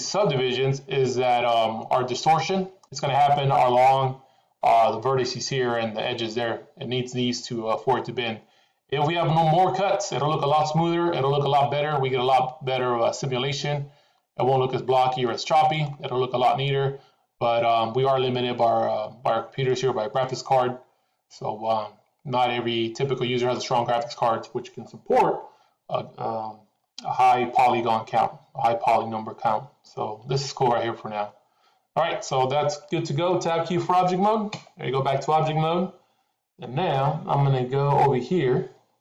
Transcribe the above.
subdivisions is that our distortion is going to happen along the vertices here and the edges there. It needs these for it to bend. If we have no more cuts, it'll look a lot smoother. It'll look a lot better. We get a lot better simulation. It won't look as blocky or as choppy. It'll look a lot neater. But we are limited by our computers here, by a graphics card. So not every typical user has a strong graphics card which can support a high polygon count, a high poly number count. So this is cool right here for now. All right, so that's good to go. Tab Q for object mode. There you go, back to object mode. And now I'm going to go over here